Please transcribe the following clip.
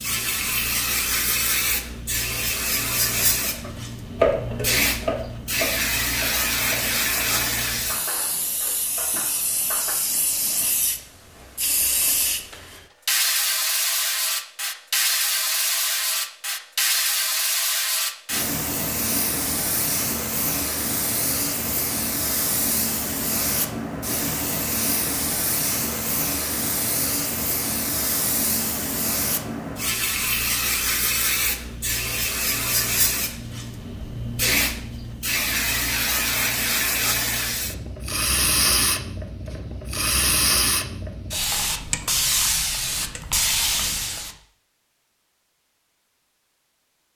(no speech)